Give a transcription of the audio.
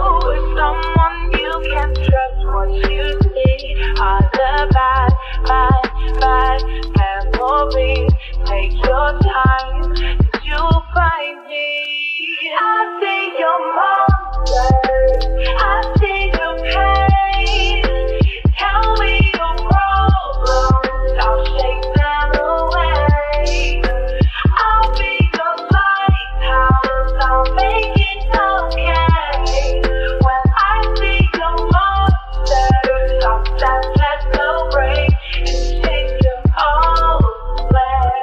Someone you can trust what you see. All the bad memories. Take your time to find me. I see your monsters, I see your pain. Tell me your problems, I'll shake them away. I'll be your lighthouse, I'll make it okay. When I see your monsters, I'll set the break and shake them all away.